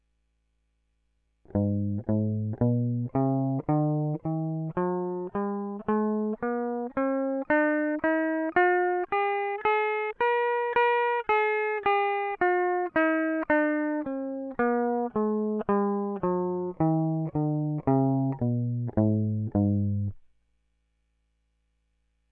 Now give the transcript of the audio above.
(no speech)